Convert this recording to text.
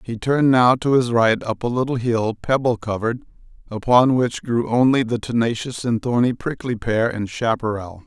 He turned now to his right up a little hill, pebble-covered, upon which grew only the tenacious and thorny prickly pear and chaparral.